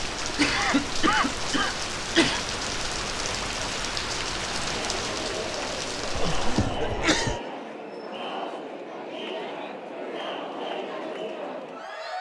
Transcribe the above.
(no speech)